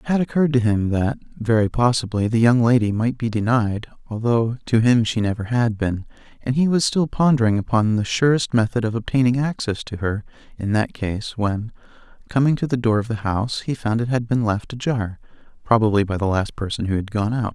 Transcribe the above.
had occurred to him that, very possibly, the young lady might be denied, although to him she never had been, and he was still pondering upon the surest method of obtaining access to her in that case when, coming to the door of the house, he found it had been left ajar, probably by the last person who had gone out.